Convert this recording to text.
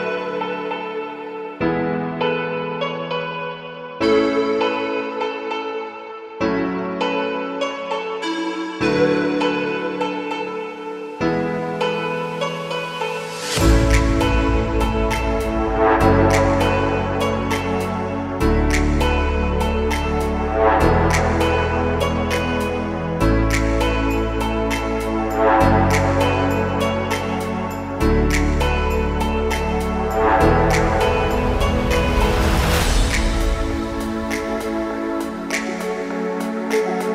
(no speech)